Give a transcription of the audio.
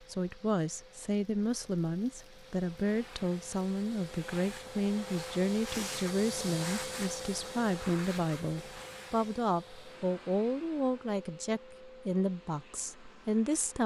So it was, say the Muslimans, that a bird told Solomon of the great queen whose journey to Jerusalem is described in the Bible. Popped up, or all walk like a jack in the box. And this time